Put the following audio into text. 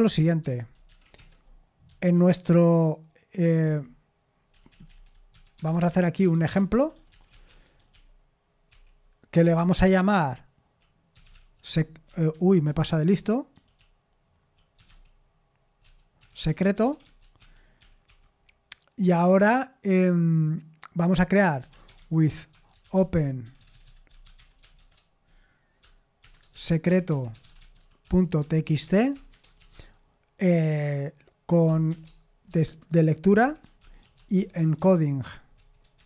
lo siguiente. En nuestro... vamos a hacer aquí un ejemplo que le vamos a llamar... uy, me pasa de listo. Secreto. Y ahora vamos a crear with open secreto.txt con de lectura y encoding